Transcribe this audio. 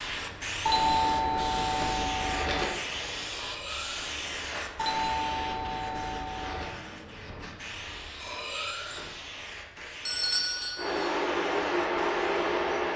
(no speech)